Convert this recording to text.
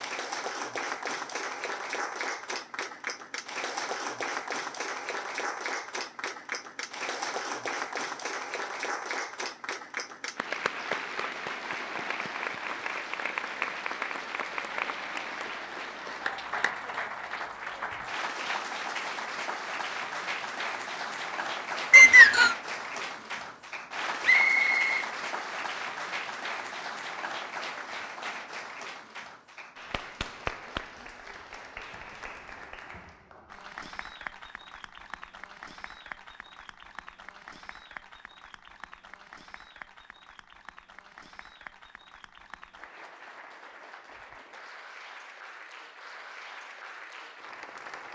(no speech)